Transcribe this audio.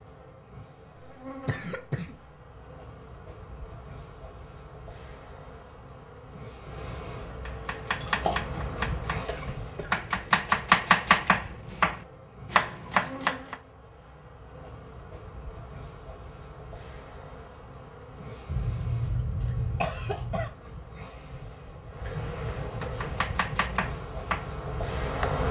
(no speech)